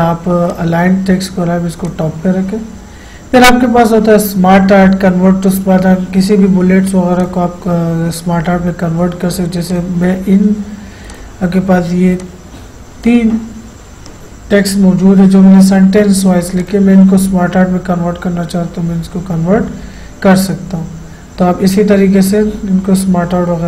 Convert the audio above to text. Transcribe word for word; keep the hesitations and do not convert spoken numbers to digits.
आप aligned text को आप इसको टॉप पे रखें। फिर आपके पास होता है smart art, convert to smart art. किसी भी बुलेट्स वगैरह को आप स्मार्ट आर्ट में कन्वर्ट कर सकते। जैसे मैं इन आपके पास ये तीन टेक्स्ट मौजूद है जो मैंने सेंटेंस वाइज लिखे, मैं इनको स्मार्ट आर्ट में कन्वर्ट करना चाहता हूँ, मैं इसको कन्वर्ट कर सकता हूँ। तो आप इसी तरीके से इनको स्मार्ट आर्ट वगैरह